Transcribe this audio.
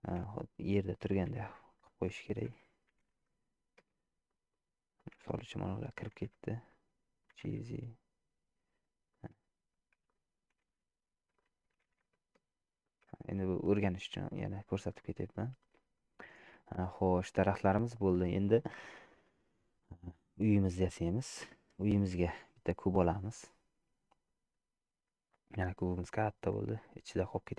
yerda turganda qilib qo'yish kerak. Misol uchun mana ular kirib ketdi. Cheesy. Endi bu o'rganish uchun yana ko'rsatib ketyapman. Xo'sh, daraxtlarimiz bo'ldi. Endi uyimizni yasaymiz. Uyimizga bitta kub olamiz. Yana kubimiz katta bo'ldi. Ichida qolib